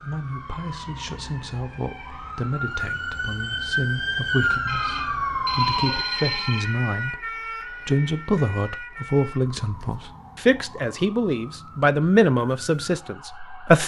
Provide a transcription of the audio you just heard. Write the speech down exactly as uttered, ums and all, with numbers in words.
a man who piously shuts himself up to meditate upon the sin of wickedness and to keep it fresh in his mind, joins a brotherhood of awful examples. Fixed, as he believes, by the minimum of subsistence, a